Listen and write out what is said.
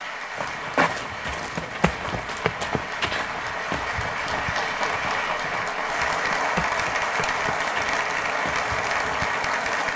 (no speech)